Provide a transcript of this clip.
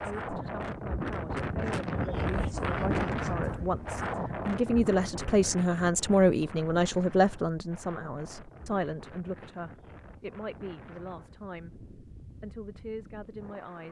At once. I'm giving you the letter to place in her hands tomorrow evening when I shall have left London some hours. Silent and look at her. It might be for the last time. Until the tears gathered in my eyes